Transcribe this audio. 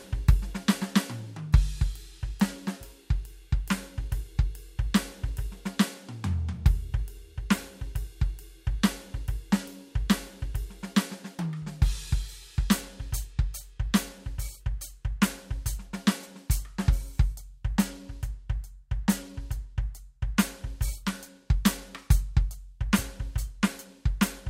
(no speech)